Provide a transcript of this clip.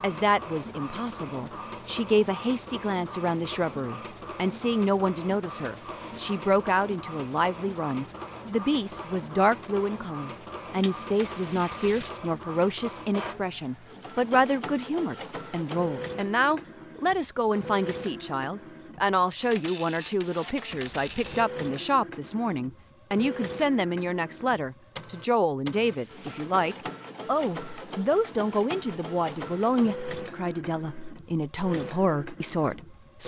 As that was impossible, she gave a hasty glance around the shrubbery, and seeing no one to notice her, she broke out into a lively run. The beast was dark blue in color, and his face was not fierce nor ferocious in expression, but rather good-humored and droll. "And now, let us go and find a seat, child, and I'll show you 1 or 2 little pictures I picked up in the shop this morning, and you can send them in your next letter, to Joel and David, if you like." "Oh, those don't go into the Bois de Boulogne," cried Adela, in a tone of horror. "Sword.